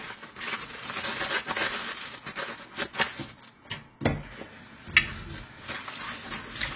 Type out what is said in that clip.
(no speech)